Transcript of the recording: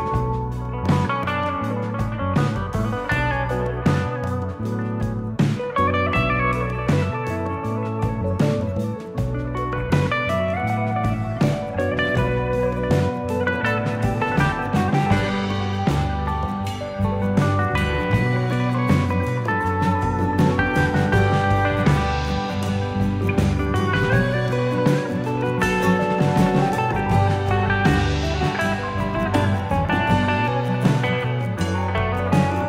(no speech)